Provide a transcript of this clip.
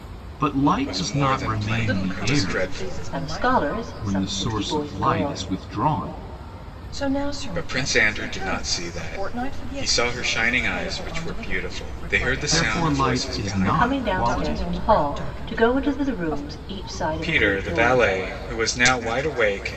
But light does not remain in the air when the source of light is withdrawn. So now, sir, but Prince Andrew did not see that. He saw her shining eyes, which were beautiful. They heard the sound of voices behind her. Coming downstairs from the hall to go into the rooms each side of Peter, the valet, who was now wide awake,